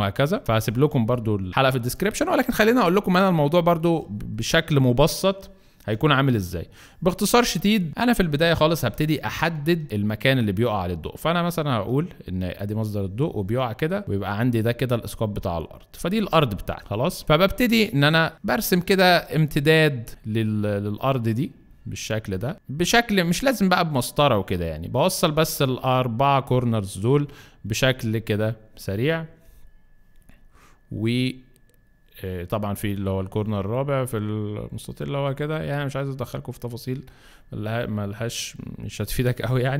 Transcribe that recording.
وهكذا. فهسيب لكم برضو الحلقه في الديسكريبشن، ولكن خلينا اقول لكم انا الموضوع برضو بشكل مبسط هيكون عامل ازاي. باختصار شديد انا في البدايه خالص هبتدي احدد المكان اللي بيقع على الضوء. فانا مثلا هقول ان ادي مصدر الضوء وبيقع كده، ويبقى عندي ده كده الاسقاط بتاع الارض، فدي الارض بتاعتي خلاص. فببتدي ان انا برسم كده امتداد للارض دي بالشكل ده، بشكل مش لازم بقى بمسطره وكده يعني، بوصل بس ال4 كورنرز دول بشكل كده سريع. و طبعا في اللي هو الكورنر الرابع في المستطيل اللي هو كده يعني، مش عايز ادخلكم في تفاصيل ملهاش مش هتفيدك قوي يعني.